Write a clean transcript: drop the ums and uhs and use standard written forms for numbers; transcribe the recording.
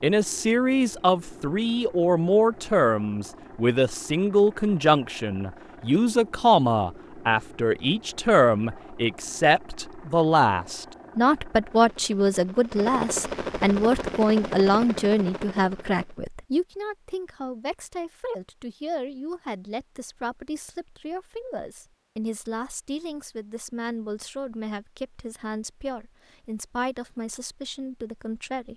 In a series of 3 or more terms with a single conjunction, use a comma after each term except the last. Not but what she was a good lass and worth going a long journey to have a crack with. You cannot think how vexed I felt to hear you had let this property slip through your fingers. In his last dealings with this man, Bulstrode may have kept his hands pure, in spite of my suspicion to the contrary.